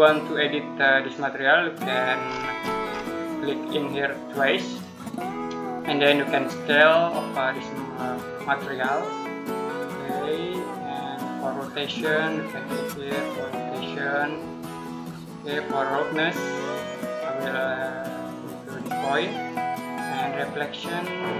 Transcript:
Want to edit this material, you can click in here twice, and then you can scale of this material. Okay, and for rotation, you can click here for rotation. Okay, for roughness, I will do this point, and reflection.